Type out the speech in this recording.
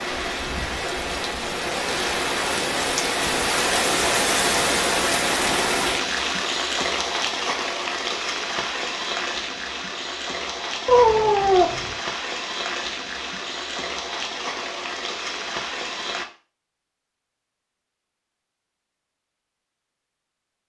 (no speech)